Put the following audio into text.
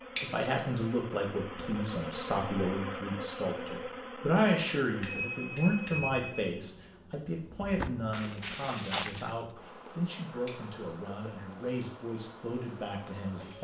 if I happen to look like would please some soppy old Greek sculptor. But I assure you that if it weren't for my face, I'd be a quiet nun in the convent without... Then she broke into a run, and her raised voice floated back to him as he